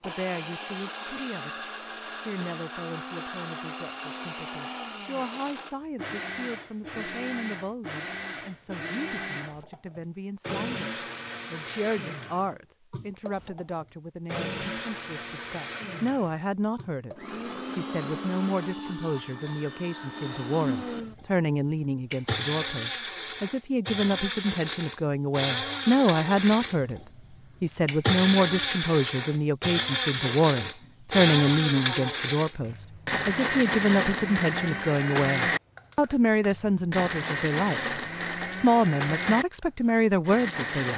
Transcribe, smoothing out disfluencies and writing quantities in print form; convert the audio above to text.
The bear used to think pity of it. Here Nello fell into a tone of regretful sympathy. Your high science was steered from the profane and the vulgar, and so you became an object of envy and slander. "And shared your art," interrupted the doctor with an air of contemptuous disgust. "No, I had not heard it," he said with no more discomposure than the occasion seemed to warrant, turning and leaning against the doorpost, as if he had given up his intention of going away. "No, I had not heard it," he said with no more discomposure than the occasion seemed to warrant, turning and leaning against the doorpost, as if he had given up his intention of going away. "Ought to marry their sons and daughters as they like. Small men must not expect to marry their words as they like.